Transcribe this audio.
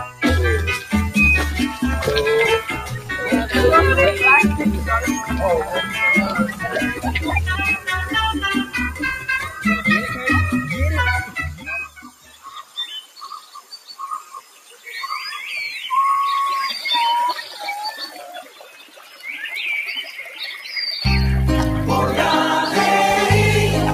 (no speech)